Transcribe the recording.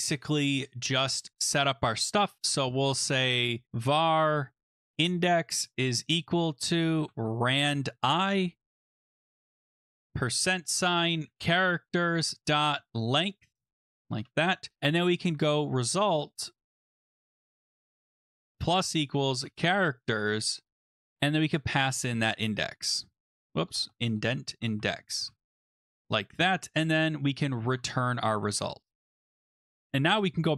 basically just set up our stuff. So we'll say var index is equal to rand I %, characters dot length, like that. And then we can go result plus equals characters, and then we could pass in that index. Whoops, indent index, like that. And then we can return our result. And now we can go